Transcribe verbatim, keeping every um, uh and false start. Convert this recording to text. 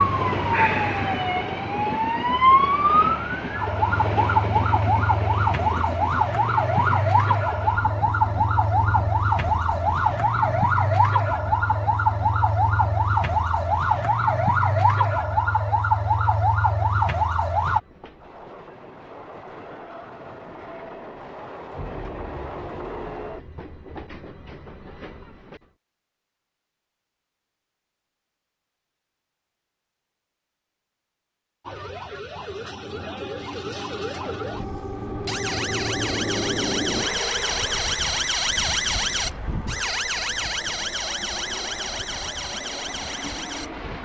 (no speech)